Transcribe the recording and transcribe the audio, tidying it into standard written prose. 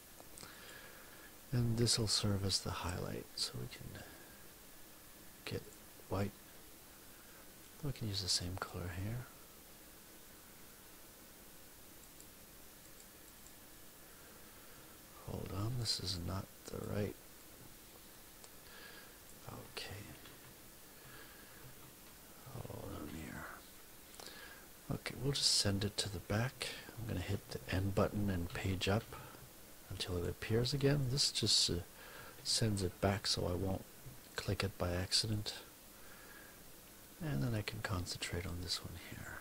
And this will serve as the highlight, so we can get white. We can use the same color here. Hold on, this is not the right. Okay. Hold on here. Okay, we'll just send it to the back. I'm going to hit the end button and page up until it appears again. This just sends it back so I won't click it by accident. And then I can concentrate on this one here.